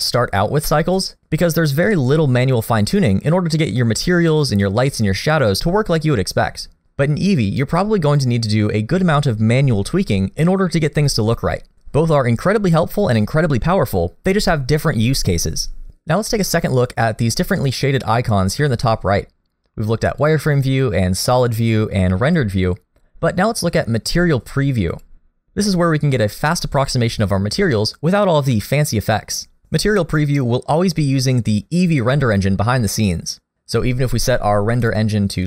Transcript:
start out with cycles because there's very little manual fine-tuning in order to get your materials and your lights and your shadows to work like you would expect. But in Eevee, you're probably going to need to do a good amount of manual tweaking in order to get things to look right. Both are incredibly helpful and incredibly powerful, they just have different use cases. Now let's take a second look at these differently shaded icons here in the top right. We've looked at wireframe view and solid view and rendered view, but now let's look at material preview. This is where we can get a fast approximation of our materials without all of the fancy effects. Material preview will always be using the Eevee render engine behind the scenes. So even if we set our render engine to